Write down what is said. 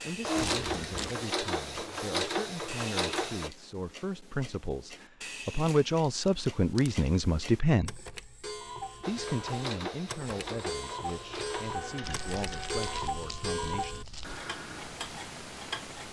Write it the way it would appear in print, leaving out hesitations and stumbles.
In dispositions of every kind, there are certain primary truths or first principles upon which all subsequent reasonings must depend. These contain an internal evidence which antecedes to all reflection or combination.